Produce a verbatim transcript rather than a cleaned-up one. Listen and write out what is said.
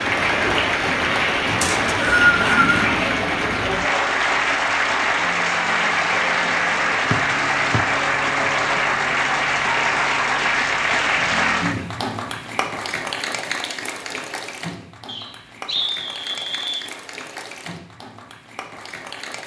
(no speech)